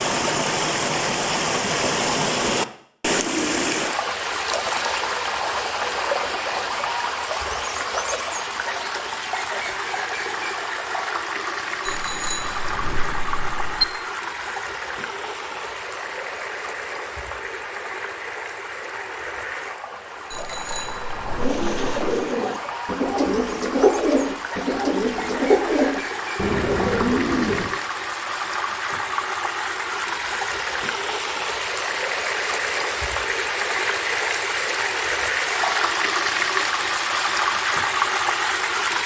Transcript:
(no speech)